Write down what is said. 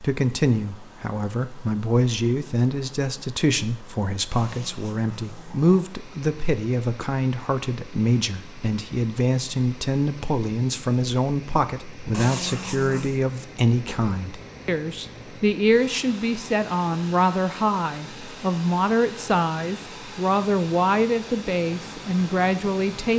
To continue, however, my boy's youth and his destitution, for his pockets were empty, moved the pity of a kind-hearted major, and he advanced him 10 napoleons from his own pocket without security of any kind. The ears should be set on rather high, of moderate size, rather wide at the base, and gradually tapering.